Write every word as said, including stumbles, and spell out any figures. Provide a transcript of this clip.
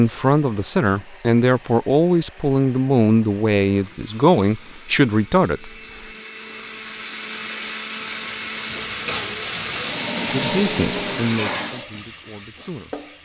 in front of the center, and therefore always pulling the moon the way it is going should retard it. It hastens and makes something before a bit sooner.